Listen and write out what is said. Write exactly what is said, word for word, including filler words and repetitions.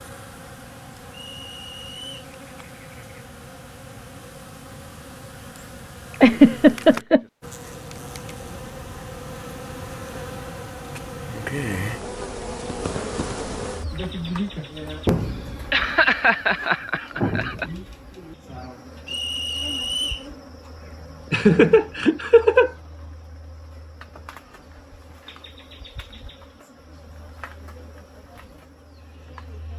Okay.